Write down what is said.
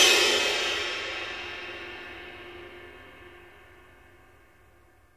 (no speech)